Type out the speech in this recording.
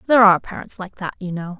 There are parents like that, you know.